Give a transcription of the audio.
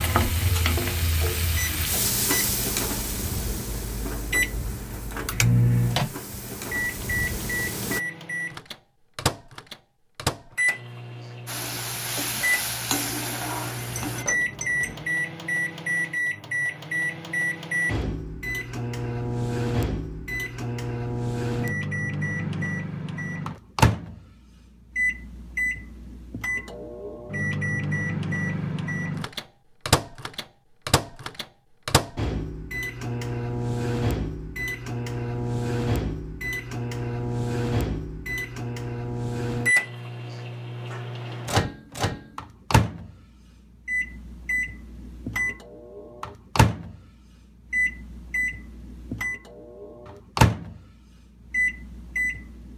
(no speech)